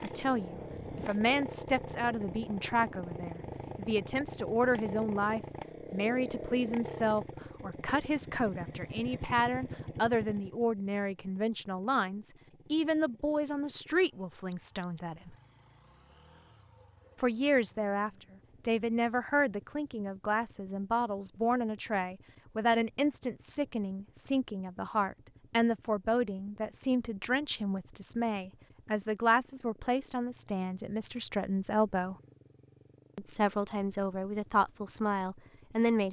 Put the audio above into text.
I tell you, if a man steps out of the beaten track over there, if he attempts to order his own life, marry to please himself, or cut his coat after any pattern other than the ordinary conventional lines, even the boys on the street will fling stones at him. For years thereafter, David never heard the clinking of glasses and bottles borne on a tray without an instant sickening sinking of the heart, and the foreboding that seemed to drench him with dismay as the glasses were placed on the stand at Mr. Stretton's elbow. Several times over with a thoughtful smile, and then made